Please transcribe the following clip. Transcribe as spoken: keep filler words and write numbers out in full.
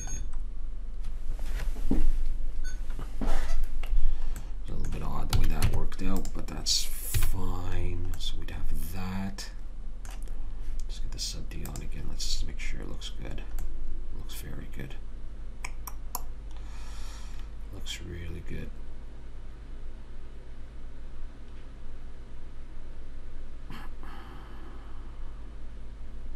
It's a little bit odd the way that worked out, but that's fine. So we'd have that. Let's get the sub D on again. Let's just make sure it looks good. Looks very good. Looks really good.